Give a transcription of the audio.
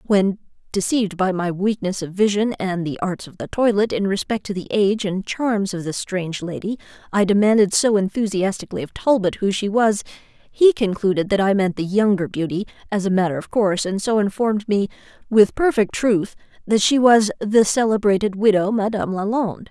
When deceived by my weakness of vision and the arts of the toilet in respect to the age and charms of this strange lady, I demanded so enthusiastically of Talbot who she was. He concluded that I meant the younger beauty, as a matter of course, and so informed me, with perfect truth, that she was the celebrated widow Madame Lalande.